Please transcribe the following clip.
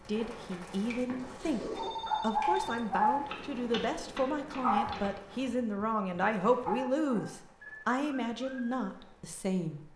Did he even think? Of course, I'm bound to do the best for my client, but he's in the wrong and I hope we lose. I imagine not the same.